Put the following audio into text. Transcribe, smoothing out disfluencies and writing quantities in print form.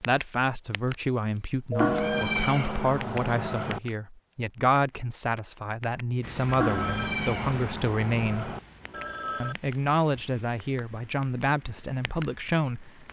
That fast to virtue I impute not, Or count part of what I suffer here. Yet God can satisfy that need some other way, Though hunger still remain. Acknowledged as I hear By John the Baptist, and in public shown.